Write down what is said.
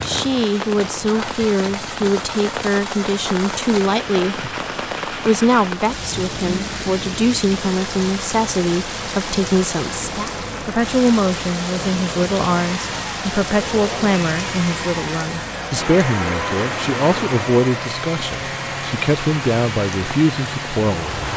She, who had so feared he would take her condition too lightly, was now vexed with him for deducing from it the necessity of taking some step. Perpetual motion was in his little arms, and perpetual clamor in his little lungs. To spare him, therefore, she also avoided discussion. She kept him down by refusing to quarrel with him.